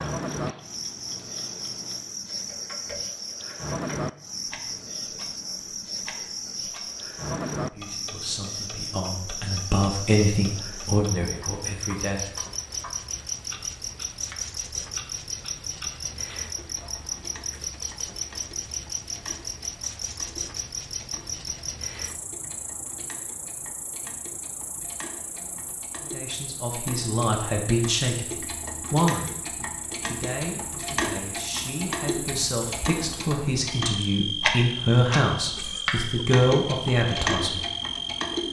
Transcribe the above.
Beauty was something beyond and above anything ordinary or everyday. Of his life had been shaken. Why? Today she had herself fixed for his interview in her house with the girl of the advertisement.